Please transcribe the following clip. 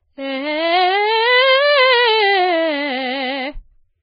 (no speech)